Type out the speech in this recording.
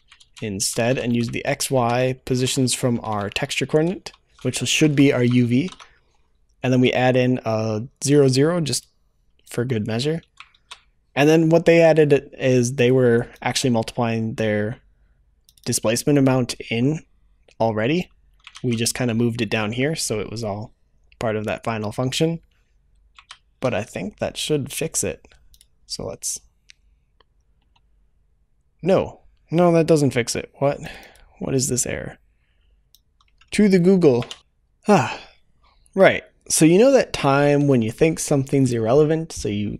instead and use the XY positions from our texture coordinate, which should be our UV. And then we add in a 0, 0 just for good measure. And then what they added is they were actually multiplying their displacement amount in already. We just kind of moved it down here, so it was all part of that final function. But I think that should fix it. So let's... No, that doesn't fix it. What is this error? To the Google. Right. So you know that time when you think something's irrelevant, so you